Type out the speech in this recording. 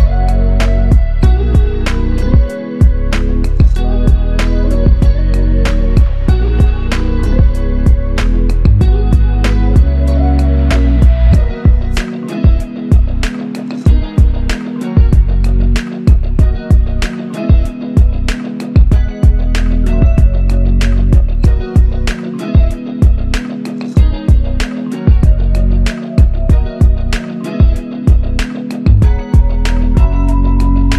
(no speech)